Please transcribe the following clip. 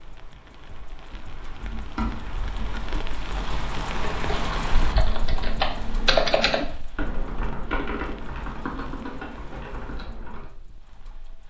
(no speech)